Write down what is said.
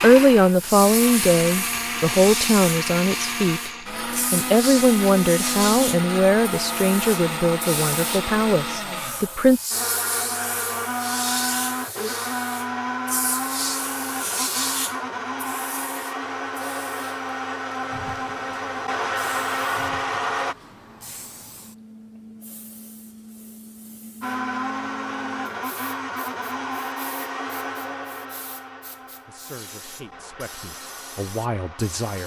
Early on the following day, the whole town was on its feet, and everyone wondered how and where the stranger would build the wonderful palace. The prince A surge of hate swept me, a wild desire